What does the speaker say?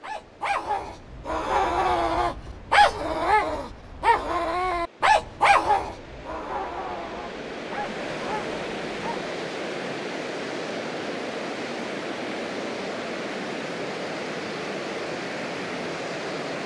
(no speech)